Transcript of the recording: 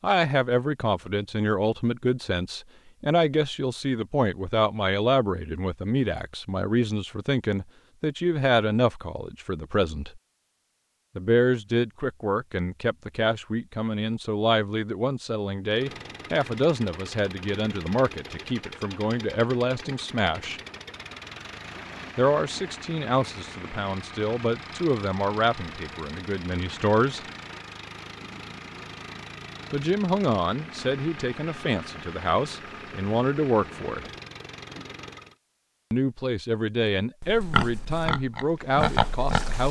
I have every confidence in your ultimate good sense, and I guess you'll see the point without my elaborating with a meat axe my reasons for thinking that you've had enough college for the present." The bears did quick work and kept the cash wheat coming in so lively that one settling day, half a dozen of us had to get under the market to keep it from going to everlasting smash. There are 16 ounces to the pound still, but 2 of them are wrapping paper in a good many stores. But Jim hung on, said he'd taken a fancy to the house, and wanted to work for it. A new place every day, and every time he broke out it cost the house